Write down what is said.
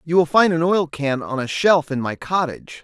You will find an oil can on a shelf in my cottage.